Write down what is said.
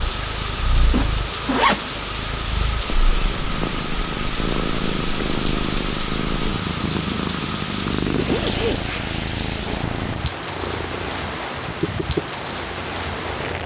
(no speech)